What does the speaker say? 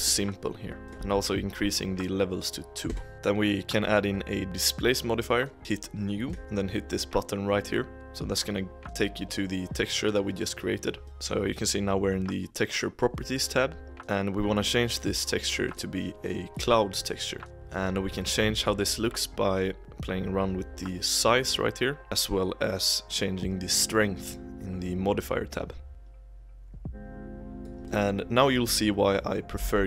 simple here, and also increasing the levels to 2. Then we can add in a displace modifier, hit new, and then hit this button right here. So that's gonna take you to the texture that we just created. So you can see now we're in the texture properties tab, and we want to change this texture to be a clouds texture. And we can change how this looks by playing around with the size right here, as well as changing the strength in the modifier tab. And now you'll see why I prefer